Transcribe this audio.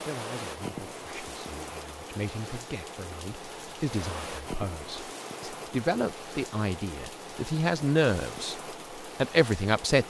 There are other legal questions which made him forget for a moment his desire to impose. Developed the idea that he has nerves, and everything upset